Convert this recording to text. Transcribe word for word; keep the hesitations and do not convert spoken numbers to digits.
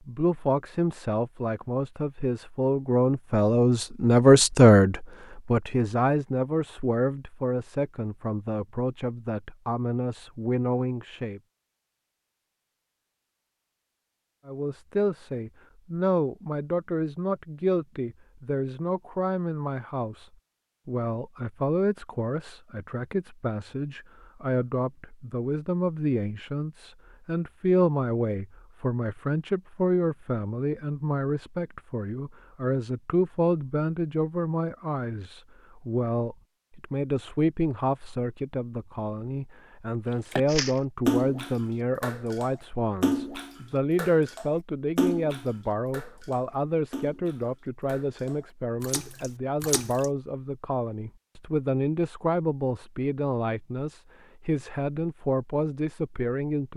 Blue Fox himself, like most of his full-grown fellows, never stirred, but his eyes never swerved for a second from the approach of that ominous, winnowing shape. I will still say, "No, my daughter is not guilty. There is no crime in my house." Well, I follow its course, I track its passage, I adopt the wisdom of the ancients, and feel my way, for my friendship for your family and my respect for you are as a twofold bandage over my eyes. Well, it made a sweeping half-circuit of the colony, and then sailed on towards the mere of the White Swans. The leaders fell to digging at the burrow, while others scattered off to try the same experiment at the other burrows of the colony. With an indescribable speed and lightness, his head and forepaws disappearing into